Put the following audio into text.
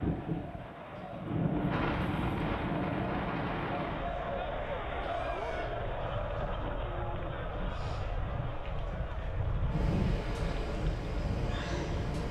(no speech)